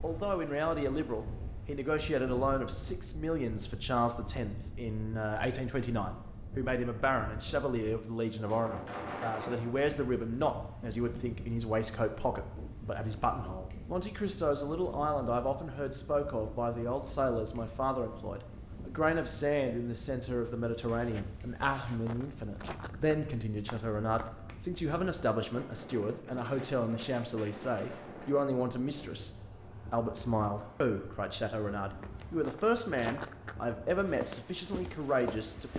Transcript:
Although in reality a liberal, he negotiated a loan of 6 millions for Charles X in 1829, who made him a baron and chevalier of the Legion of Honor, so that he wears the ribbon not, as you would think, in his waistcoat pocket, but at his buttonhole. Monte Cristo is a little island I have often heard spoke of by the old sailors my father employed. A grain of sand in the centre of the Mediterranean, an atom in the infinite. Then, continued Chateau Renaud, since you have an establishment, a steward, and a hotel in the Champs-Élysées, you only want a mistress. Albert smiled. Oh, cried Chateau Renaud, you are the first man I have ever met sufficiently courageous to